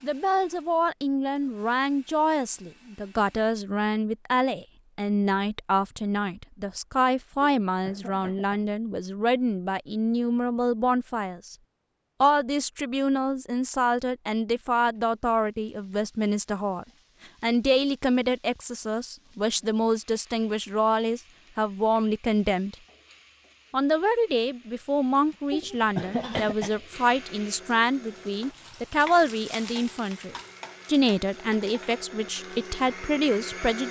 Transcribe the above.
The bells of all England rang joyously, the gutters ran with allay, and night after night the sky 5 miles round London was reddened by innumerable bonfires. All these tribunals insulted and defied the authority of Westminster Hall, and daily committed excesses which the most distinguished royalists have warmly condemned. On the very day before Monk reached London, there was a fight in the Strand between the cavalry and the infantry, originated, and the effects which it had produced prejudiced